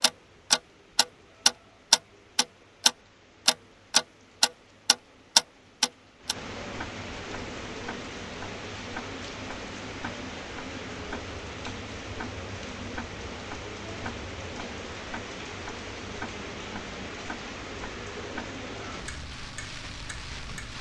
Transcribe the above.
(no speech)